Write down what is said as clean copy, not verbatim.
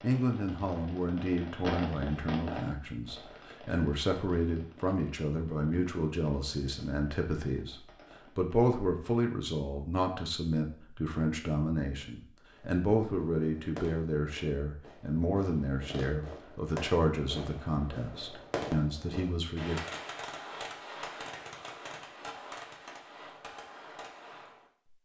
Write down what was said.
England and Holland were indeed torn by internal factions, and were separated from each other by mutual jealousies and antipathies, but both were fully resolved not to submit to French domination, and both were ready to bear their share, and more than their share, of the charges of the contest. Hence that he was forgiven.